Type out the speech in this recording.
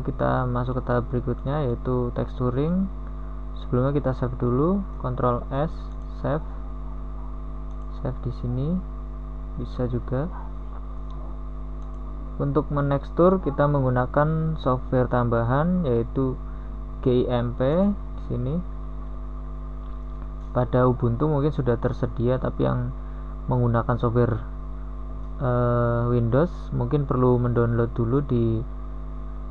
Kita masuk ke tahap berikutnya, yaitu texturing. Sebelumnya kita save dulu, Ctrl S, save di sini bisa juga. Untuk mentekstur kita menggunakan software tambahan yaitu GIMP di sini. Pada Ubuntu mungkin sudah tersedia, tapi yang menggunakan software Windows mungkin perlu mendownload dulu di